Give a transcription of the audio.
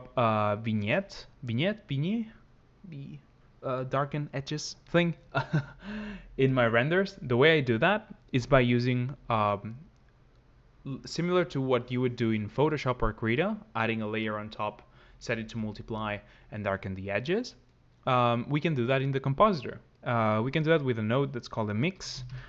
vignette, darken edges thing in my renders. The way I do that is by using similar to what you would do in Photoshop or Krita, adding a layer on top, set it to multiply and darken the edges. We can do that in the compositor. We can do that with a node that's called a mix.